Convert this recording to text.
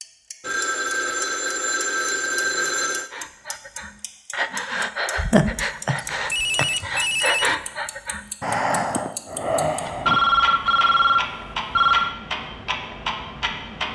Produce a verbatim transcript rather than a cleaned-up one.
(no speech)